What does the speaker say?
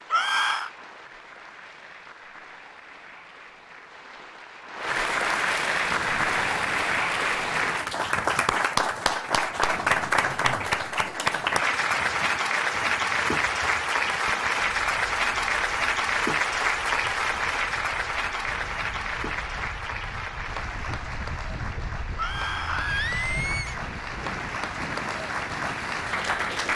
(no speech)